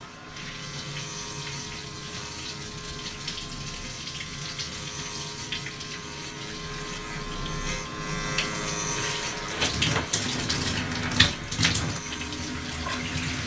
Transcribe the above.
(no speech)